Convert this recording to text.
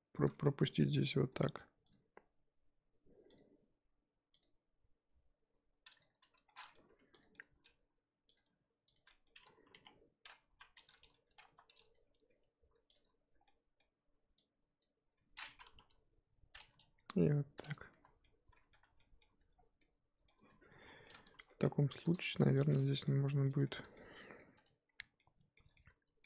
пропустить здесь вот так. И вот так. В таком случае, наверное, здесь можно будет